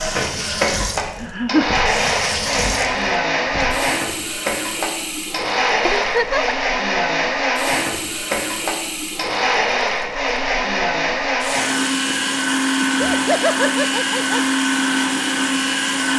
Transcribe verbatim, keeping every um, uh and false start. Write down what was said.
Ha ha ha ha ha!